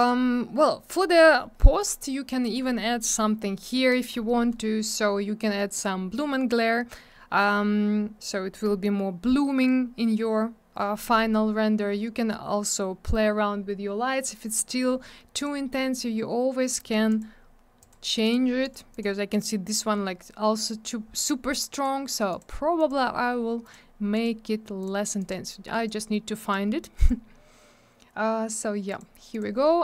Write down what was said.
Well, for the post you can even add something here if you want to, so you can add some bloom and glare, so it will be more blooming in your final render. You can also play around with your lights. If it's still too intense, you always can change it, because I can see this one like also too super strong, so probably I will make it less intense. I just need to find it. So yeah, here we go.